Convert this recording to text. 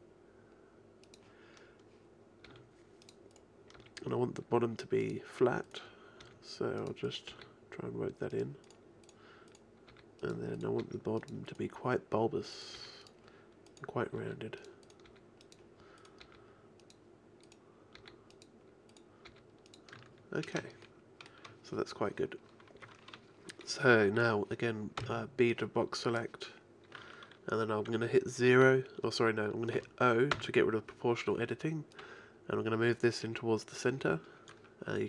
And I want the bottom to be flat, so I'll just try and work that in. And then I want the bottom to be quite bulbous, and quite rounded. Okay, so that's quite good. So now again, B to box select, and then I'm going to hit 0, or sorry no, I'm going to hit O to get rid of proportional editing, and I'm going to move this in towards the center. You